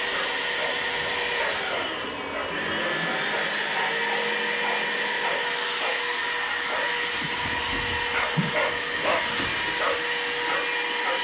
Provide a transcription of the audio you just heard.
(no speech)